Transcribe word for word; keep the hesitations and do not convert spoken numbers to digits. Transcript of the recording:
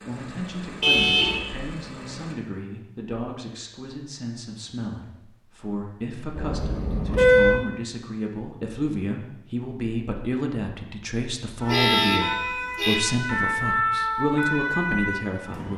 While attention to cleanliness depends in some degree the dog's exquisite sense of smelling, for if accustomed to strong or disagreeable effluvia, he will be but ill adapted to trace the fall of a deer or scent of a fox. Willing to accompany the terrified